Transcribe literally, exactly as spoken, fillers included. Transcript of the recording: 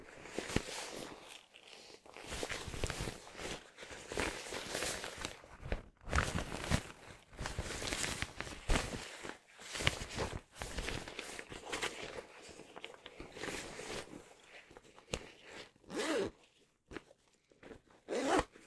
(no speech)